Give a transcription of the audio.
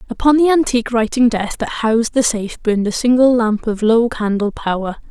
Upon the antique writing desk that housed the safe burned a single lamp of low candle power.